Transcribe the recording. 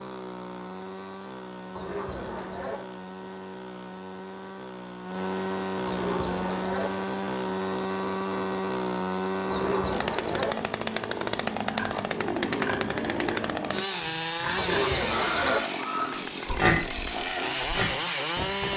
(no speech)